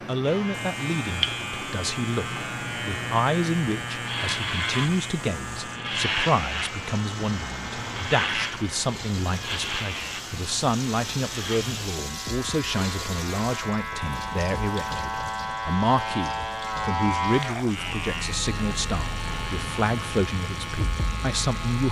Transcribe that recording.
Alone at that leading point does he look, with eyes in which, as he continues to gaze, surprise becomes wonderment, dashed with something like displeasure. For the sun, lighting up the verdant lawn, also shines upon a large white tent there erected, a marquee from whose ribbed roof projects a signal star, with flag floating at its peak. By something you